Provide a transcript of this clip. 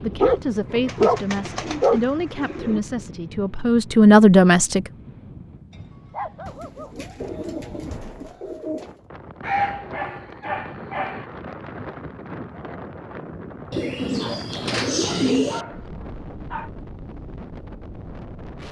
The cat is a faithless domestic, and only kept through necessity to oppose to another domestic.